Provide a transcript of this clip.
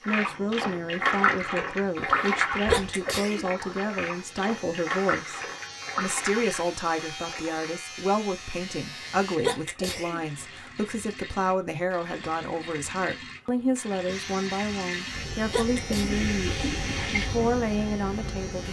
Nurse Rosemary fought with her throat, which threatened to close altogether and stifle her voice. Mysterious old tiger, thought the artist, well worth painting, ugly, with deep lines. Looks as if the plow and the harrow had gone over his heart. Pulling his letters one by one, carefully fingering each, before laying it on the table